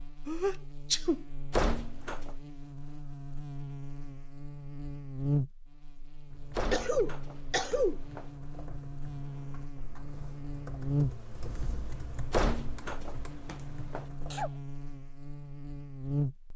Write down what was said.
(no speech)